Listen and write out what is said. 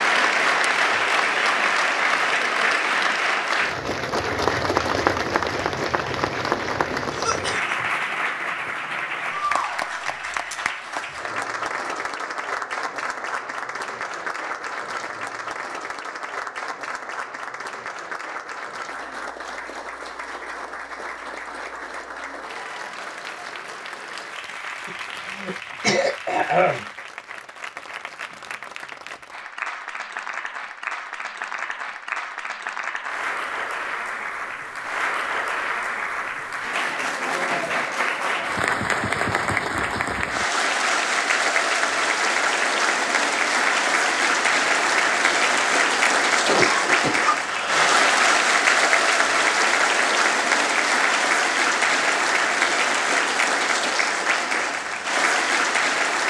(no speech)